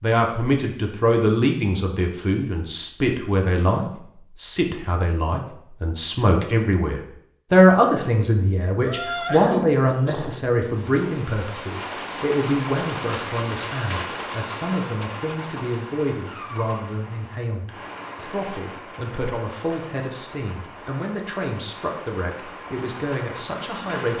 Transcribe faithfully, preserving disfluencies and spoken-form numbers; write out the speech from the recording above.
They are permitted to throw the leavings of their food and spit where they like, sit how they like, and smoke everywhere. There are other things in the air which, while they are unnecessary for breathing purposes, it will be well for us to understand, as some of them are things to be avoided rather than inhaled. Throttled and put on a full head of steam, and when the train struck the wreck, it was going at such a high rate